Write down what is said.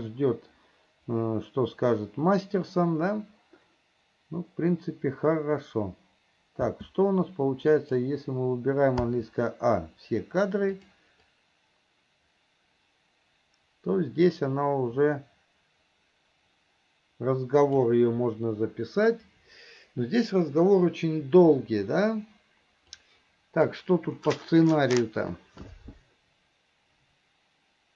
ждет, что скажет Мастерсон, да? Ну, в принципе, хорошо. Так, что у нас получается, если мы выбираем английское А, все кадры, то здесь она уже, разговор ее можно записать. Но здесь разговор очень долгий, да? Так, что тут по сценарию-то?